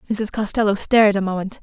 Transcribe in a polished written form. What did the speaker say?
Mrs. Costello stared a moment,